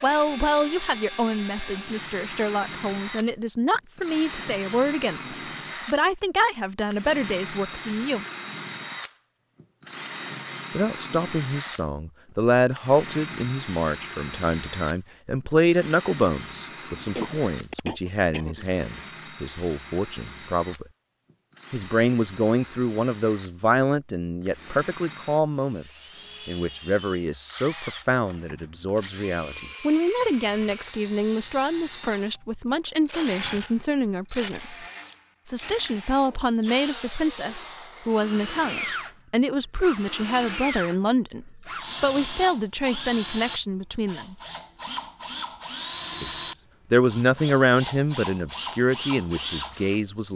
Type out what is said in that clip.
Well, you have your own methods, Mr. Sherlock Holmes, and it is not for me to say a word against them. But I think I have done a better day's work than you. Without stopping his song, the lad halted in his march from time to time and played at knuckle-bones with some coins which he had in his hand, his whole fortune, probably. His brain was going through one of those violent and yet perfectly calm moments in which reverie is so profound that it absorbs reality. When we met again next evening, Lestrade was furnished with much information concerning our prisoner. Suspicion fell upon the maid of the princess, who was an Italian, and it was proved that she had a brother in London, but we failed to trace any connection between them. There was nothing around him but an obscurity in which his gaze was